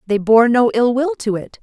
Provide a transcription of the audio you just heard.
They bore no ill will to it.